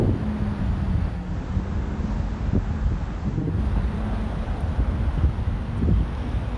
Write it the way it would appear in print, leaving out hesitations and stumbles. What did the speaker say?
(no speech)